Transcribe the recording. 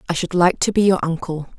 I should like to be your uncle.